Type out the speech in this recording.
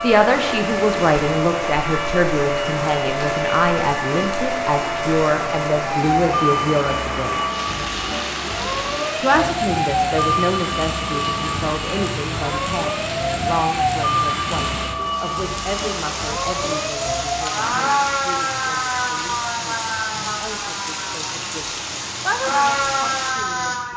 The other, she who was writing, looked at her turbulent companion with an eye as limpid, as pure, and as blue as the azure of spring. To ascertain this, there was no necessity to consult anything but his head, long, slender, and white, of which every muscle, every vein contained a sweet expression of relief, and also the expressive gift. Why was Ned quite true in this